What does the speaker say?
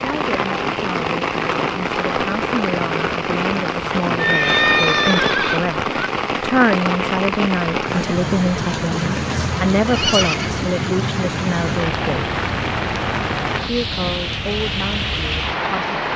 Albert had the car restarted instead of passing along at the end of the small road they printed at the wreck, turn on Saturday night into Littleton Top Line and never pull up till it reached Mr. Melville's gates. Here called Old Mountfield.